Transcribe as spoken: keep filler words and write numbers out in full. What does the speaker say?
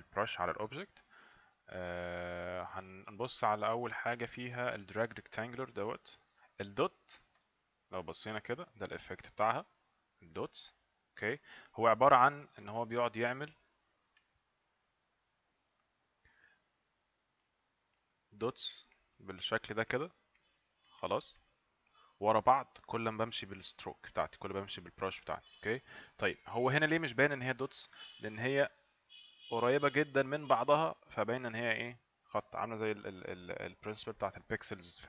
brush على الاوبجكت. آه هنبص على اول حاجه فيها الدراج ريكتانجلر دوت الدوت. لو بصينا كده ده الافكت بتاعها الدوتس. اوكي هو عباره عن ان هو بيقعد يعمل دوتس بالشكل ده كده خلاص ورا بعض كل ما بمشي بالستروك بتاعتي، كل ما بمشي بالبراش بتاعتي. اوكي طيب هو هنا ليه مش باين ان هي دوتس؟ لان هي قريبه جدا من بعضها، فباين ان هي ايه خط، عامله زي البرنسبل بتاعت البيكسلز